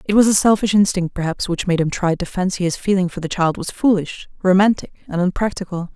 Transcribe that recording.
It was a selfish instinct, perhaps, which made him try to fancy his feeling for the child was foolish, romantic, and unpractical.